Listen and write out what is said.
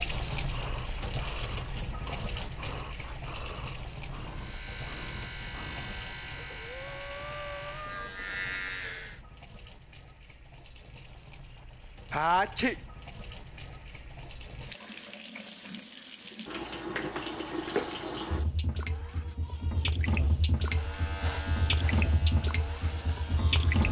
Hachi.